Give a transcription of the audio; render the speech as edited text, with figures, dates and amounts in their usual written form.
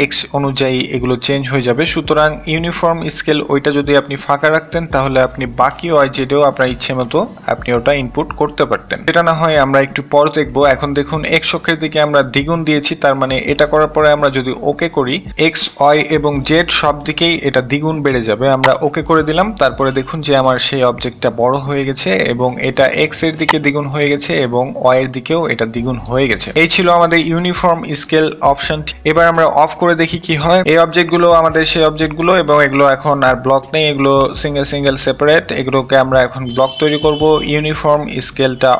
x অনুযায়ী এগুলো change হয়ে যাবে। সুতরাং ইউনিফর্ম স্কেল ওইটা যদি আপনি ফাঁকা রাখতেন তাহলে আপনি বাকি ওয়াইজেডেও আপনার ইচ্ছে মতো আপনি ওটা ইনপুট করতে পারতেন। এটা না হয় আমরা একটু পর দেখবো। এখন দেখুন x অক্ষের দিকে আমরা দ্বিগুণ দিয়েছি, তার মানে এটা করার পরে আমরা যদি ওকে করি x, y এবং z সব দিকেই এটা দ্বিগুণ বেড়ে যাবে। আমরা ওকে করে দিলাম, তারপরে দেখুন যে আমার সেই অবজেক্টটা বড় হয়ে গেছে এবং এটা x এর দিকে দ্বিগুণ হয়ে গেছে এবং y এর দিকেও এটা দ্বিগুণ হয়ে গেছে। এই ছিল আমাদের ইউনিফর্ম স্কেল অপশনটি। এবার আমরা অফ করে দেখি কি হয়। এই অবজেক্টগুলো আমাদের সেই অবজেক্টগুলো এবং এগুলো এখন আর ব্লক নেই, এগুলো সিঙ্গেল সিঙ্গেল সেপারেট। এগুলোকে আমরা এখন ব্লক তৈরি করব। ইউনিফর্ম স্কেলটা